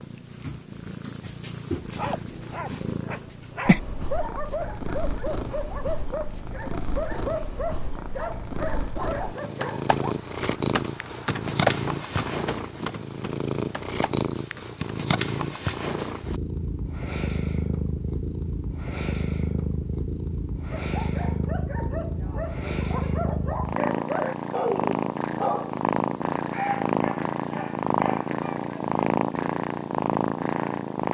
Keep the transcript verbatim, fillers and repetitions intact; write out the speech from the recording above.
(no speech)